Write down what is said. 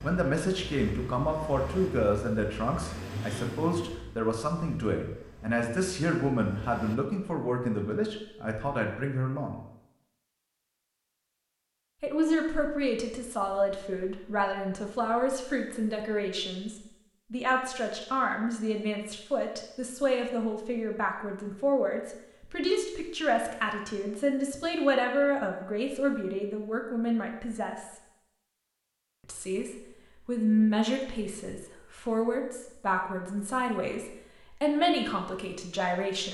When the message came to come up for 2 girls and their trunks, I supposed there was something to it, and as this here woman had been looking for work in the village, I thought I'd bring her along. It was appropriated to solid food rather than to flowers, fruits, and decorations. The outstretched arms, the advanced foot, the sway of the whole figure backwards and forwards, produced picturesque attitudes and displayed whatever of grace or beauty the workwoman might possess. With measured paces, forwards, backwards, and sideways, and many complicated gyrations.